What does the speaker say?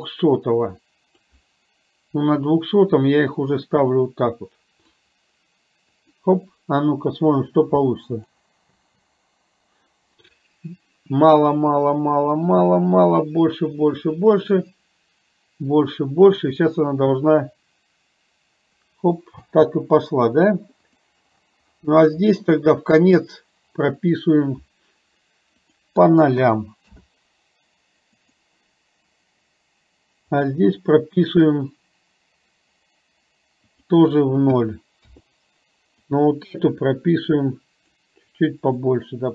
200-го. Ну, на 200-м я их уже ставлю вот так вот. Хоп, а ну-ка смотрим, что получится. Мало, мало, мало, мало, мало, больше, больше, больше. Больше, больше. Сейчас она должна... Хоп, так и пошла, да? Ну, а здесь тогда в конец прописываем по нолям. А здесь прописываем тоже в 0. Но вот эту прописываем чуть побольше, да.